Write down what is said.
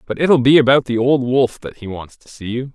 But it'll be about the old wolf that he wants to see you.